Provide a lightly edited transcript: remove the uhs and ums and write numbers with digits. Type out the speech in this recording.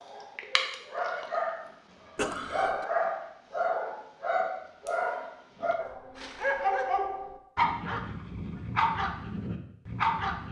(no speech)